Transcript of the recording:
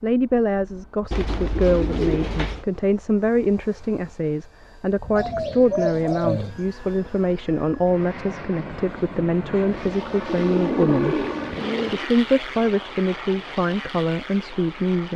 Lady Bellairs' Gossips with Girls and Maidens contains some very interesting essays and a quite extraordinary amount of useful information on all matters connected with the mental and physical training of women, distinguished by rich imagery, fine colour and sweet music.